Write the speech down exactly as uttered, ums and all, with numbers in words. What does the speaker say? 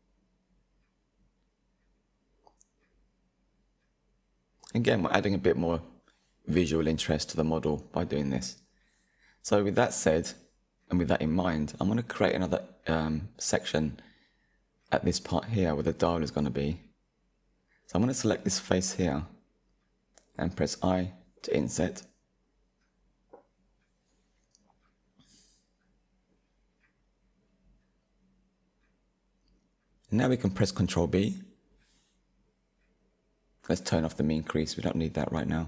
Again, we're adding a bit more visual interest to the model by doing this. So with that said, and with that in mind, I'm going to create another um, section at this part here where the dial is going to be. So I'm going to select this face here and press I to inset. Now we can press control B. Let's turn off the mean crease, we don't need that right now.